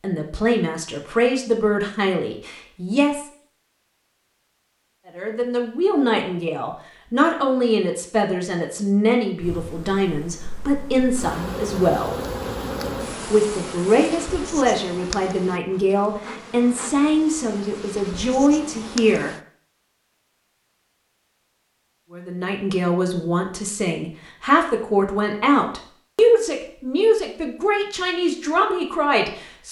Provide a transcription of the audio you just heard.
And the playmaster praised the bird highly. Yes, better than the real nightingale, not only in its feathers and its many beautiful diamonds, but inside as well. With the greatest of pleasure, replied the nightingale, and sang so that it was a joy to hear. Where the nightingale was wont to sing, half the court went out. Music, music, the great Chinese drum, he cried.